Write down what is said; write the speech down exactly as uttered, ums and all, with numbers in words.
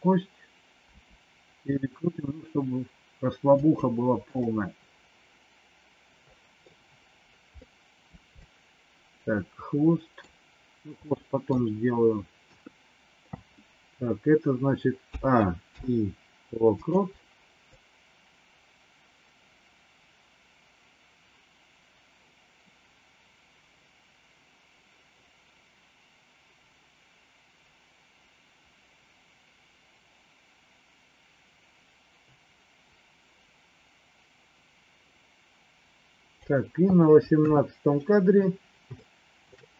кость или крутим, ну, чтобы расслабуха была полная. Так, хвост. Ну, хвост потом сделаю. Так, это значит А и локрот. Так, и на восемнадцатом кадре